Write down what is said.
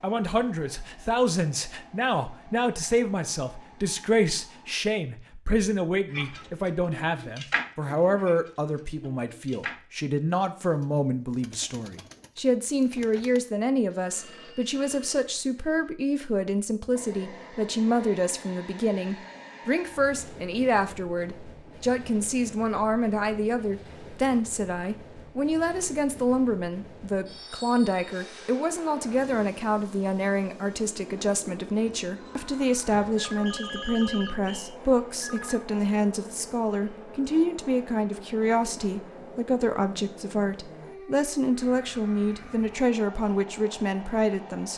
I want hundreds, thousands, now to save myself. Disgrace, shame, prison await me if I don't have them. For however other people might feel, she did not for a moment believe the story. She had seen fewer years than any of us, but she was of such superb Evehood and simplicity that she mothered us from the beginning. Drink first and eat afterward. Judkins seized one arm and I the other. Then, said I, when you led us against the lumberman, the Klondiker, it wasn't altogether on account of the unerring artistic adjustment of nature. After the establishment of the printing press, books, except in the hands of the scholar, continued to be a kind of curiosity, like other objects of art, less an intellectual need than a treasure upon which rich men prided themselves.